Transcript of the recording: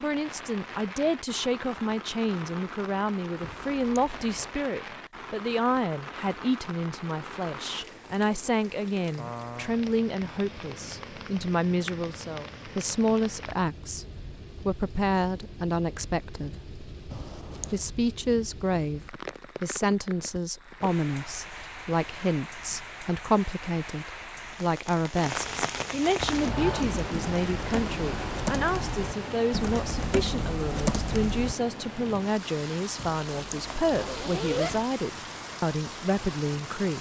For an instant I dared to shake off my chains and look around me with a free and lofty spirit, but the iron had eaten into my flesh, and I sank again, trembling and hopeless, into my miserable self. His smallest acts were prepared and unexpected, his speeches grave, his sentences ominous, like hints, and complicated, like arabesques. He mentioned the beauties of his native country, and asked us if those were not sufficient allurements to induce us to prolong our journey as far north as Perth, where he resided. Rapidly increased.